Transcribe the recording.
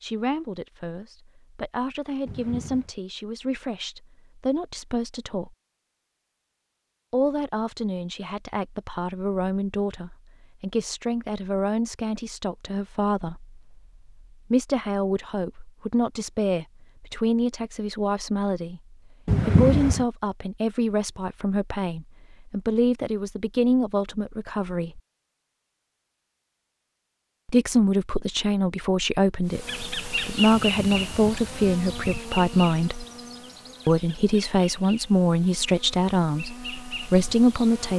She rambled at first, but after they had given her some tea she was refreshed, though not disposed to talk. All that afternoon she had to act the part of a Roman daughter, and give strength out of her own scanty stock to her father. Mr. Hale would hope, would not despair, between the attacks of his wife's malady. He buoyed himself up in every respite from her pain, and believed that it was the beginning of ultimate recovery. Dixon would have put the chain on before she opened it, but Margaret had not a thought of fear in her preoccupied mind. And hid his face once more in his stretched out arms, resting upon the table